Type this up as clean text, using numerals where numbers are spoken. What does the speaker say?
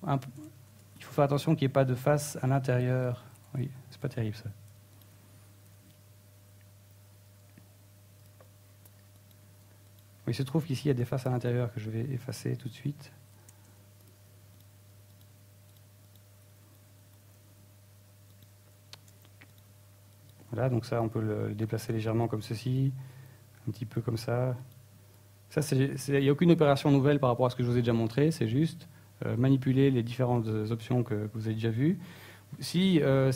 Il faut faire attention qu'il n'y ait pas de face à l'intérieur. Oui, c'est pas terrible ça. Il se trouve qu'ici il y a des faces à l'intérieur que je vais effacer tout de suite. Voilà, donc ça on peut le déplacer légèrement comme ceci, un petit peu comme ça. Ça, il n'y a aucune opération nouvelle par rapport à ce que je vous ai déjà montré, c'est juste manipuler les différentes options que vous avez déjà vues. Si